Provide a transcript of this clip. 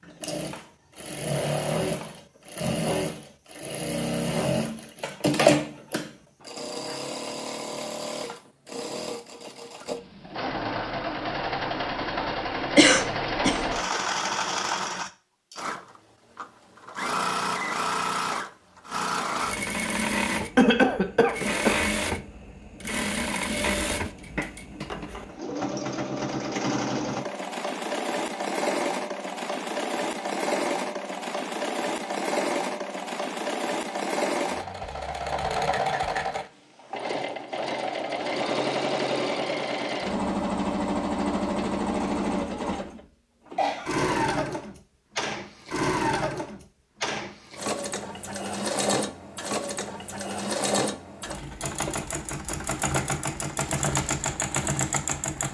(no speech)